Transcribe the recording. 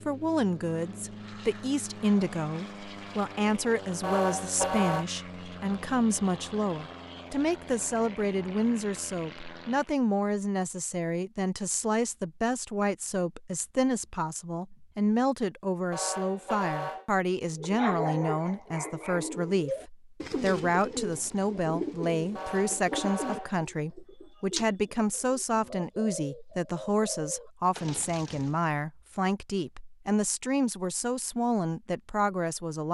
For woolen goods, the East Indigo will answer as well as the Spanish and comes much lower. To make the celebrated Windsor soap, nothing more is necessary than to slice the best white soap as thin as possible and melt it over a slow fire. Party is generally known as the First Relief. Their route to the snow belt lay through sections of country which had become so soft and oozy that the horses often sank in mire, flank deep, and the streams were so swollen that progress was a